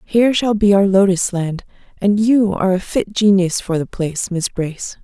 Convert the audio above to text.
Here shall be our lotus land, and you are a fit genius for the place, Miss Brace.